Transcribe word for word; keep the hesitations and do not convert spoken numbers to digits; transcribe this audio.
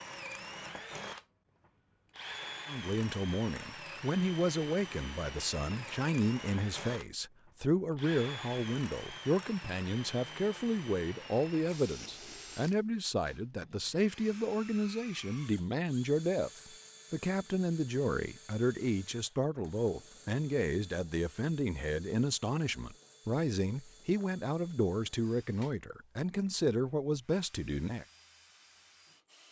Until morning, when he was awakened by the sun shining in his face through a rear hall window. Your companions have carefully weighed all the evidence and have decided that the safety of the organization demands your death. The captain and the jury uttered each a startled oath and gazed at the offending head in astonishment. Rising, he went out of doors to reconnoiter and consider what was best to do next.